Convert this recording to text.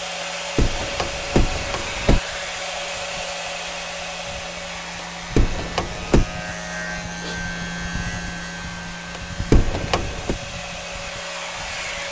(no speech)